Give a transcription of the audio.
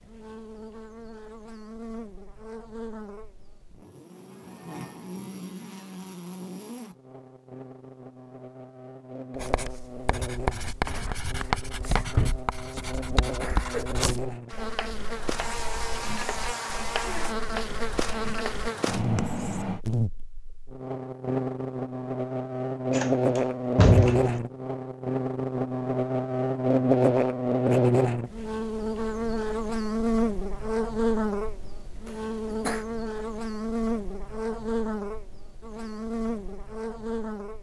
(no speech)